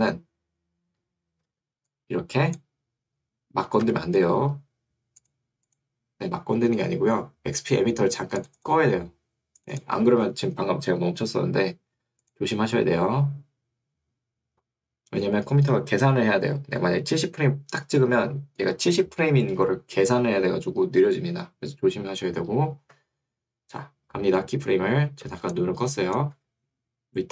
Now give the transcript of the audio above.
이렇게 막 건들면 안 돼요. 네, 막 건드는 게 아니고요. XP 에미터를 잠깐 꺼야 돼요. 네, 안 그러면 지금 방금 제가 멈췄었는데 조심하셔야 돼요. 왜냐면 컴퓨터가 계산을 해야 돼요. 내가 만약에 70프레임 딱 찍으면 얘가 70프레임인 거를 계산을 해야 돼가지고 느려집니다. 그래서 조심하셔야 되고, 자, 갑니다. 키프레임을 제가 잠깐 눈을 껐어요.